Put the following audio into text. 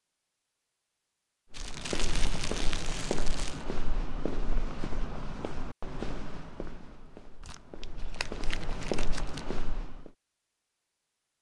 (no speech)